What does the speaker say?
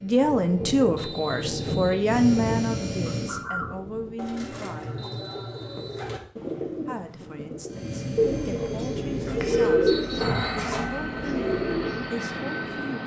Yellen too, of course, for a young man of his and overweening pride had, for instance, can alter his whole career, his whole future